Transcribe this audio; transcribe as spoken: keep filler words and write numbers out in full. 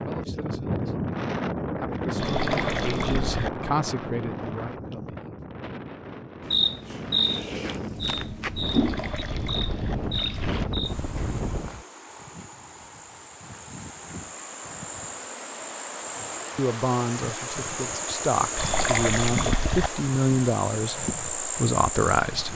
Fellow citizens, after the Stone Ages had consecrated the right of the to a bonds or certificates of stock to the amount of fifty million dollars was authorized.